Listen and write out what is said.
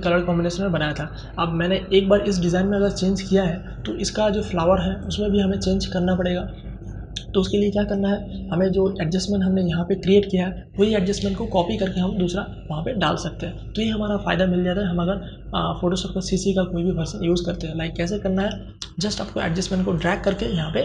Colour combination में बनाया था। अब मैंने एक बार इस डिज़ाइन में अगर चेंज किया है तो इसका जो फ्लावर है उसमें भी हमें चेंज करना पड़ेगा। तो उसके लिए क्या करना है, हमें जो एडजस्टमेंट हमने यहाँ पे क्रिएट किया है वही एडजस्टमेंट को कॉपी करके हम दूसरा वहाँ पे डाल सकते हैं। तो ये हमारा फ़ायदा मिल जाता है हम अगर फोटोशॉप का CC का कोई भी वर्जन यूज़ करते हैं। लाइक कैसे करना है, जस्ट आपको एडजस्टमेंट को ड्रैग करके यहाँ पे